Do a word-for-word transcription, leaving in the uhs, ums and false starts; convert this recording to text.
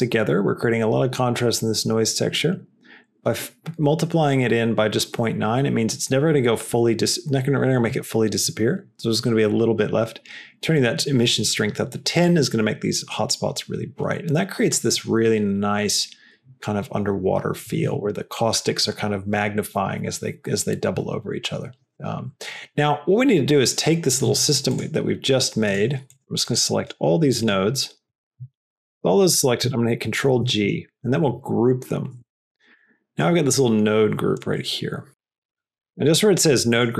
together. We're creating a lot of contrast in this noise texture. By f multiplying it in by just zero point nine, it means it's never going to go fully, dis not going to make it fully disappear. So there's going to be a little bit left. Turning that emission strength up to ten is going to make these hotspots really bright. And that creates this really nice kind of underwater feel where the caustics are kind of magnifying as they, as they double over each other. Um, now, what we need to do is take this little system that we've just made. I'm just going to select all these nodes. With all those selected, I'm going to hit Control G, and then we'll group them. Now I've got this little node group right here. And just where it says node group,